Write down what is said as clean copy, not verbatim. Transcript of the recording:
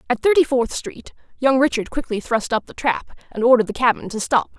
At 34th Street, young Richard quickly thrust up the trap and ordered the cabman to stop.